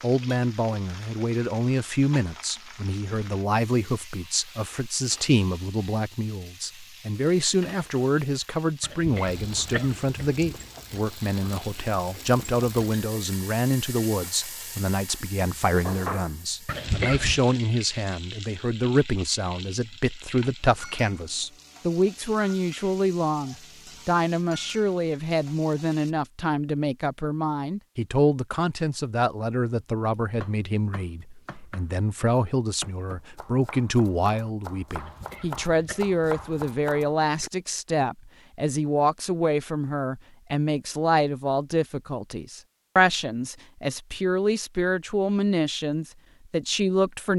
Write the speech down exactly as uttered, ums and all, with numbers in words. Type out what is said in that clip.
Old Man Ballinger had waited only a few minutes when he heard the lively hoofbeats of Fritz's team of little black mules, and very soon afterward his covered spring wagon stood in front of the gate. Workmen in the hotel jumped out of the windows and ran into the woods when the knights began firing their guns. A knife shone in his hand, and they heard the ripping sound as it bit through the tough canvas. The weeks were unusually long. Dinah must surely have had more than enough time to make up her mind. He told the contents of that letter that the robber had made him read, and then Frau Hildesmuller broke into wild weeping. He treads the earth with a very elastic step as he walks away from her and makes light of all difficulties. Impressions as purely spiritual monitions that she looked for